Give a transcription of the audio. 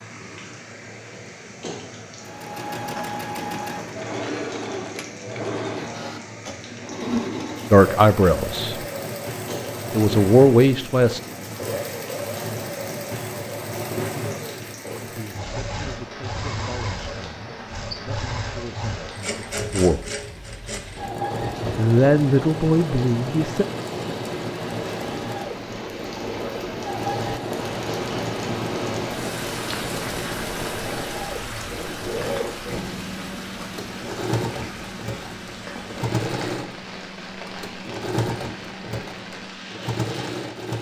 Dark eyebrows. It was a war waged west. War. That little boy blue, he said.